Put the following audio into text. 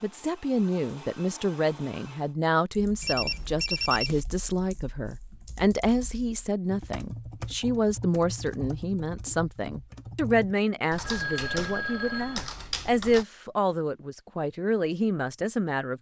But Sepia knew that Mr. Redmain had now to himself justified his dislike of her, and as he said nothing, she was the more certain he meant something. Mr. Redmain asked his visitor what he would have, as if, although it was quite early, he must, as a matter of